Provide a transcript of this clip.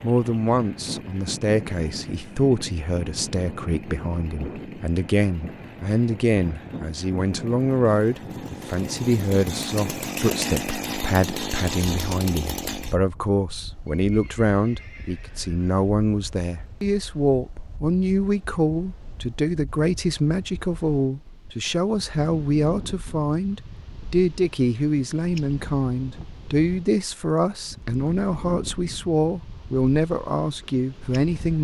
More than once on the staircase he thought he heard a stair creak behind him, and again as he went along the road he fancied he heard a soft footstep padding behind him. But of course, when he looked round he could see no one was there. "Yes, Warp, on you we call, to do the greatest magic of all, to show us how we are to find dear Dicky who is lame and kind. Do this for us, and on our hearts we swore we'll never ask you for anything